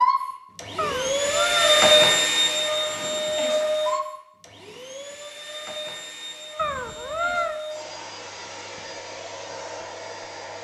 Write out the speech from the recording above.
(no speech)